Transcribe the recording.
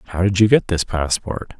How did you get this passport?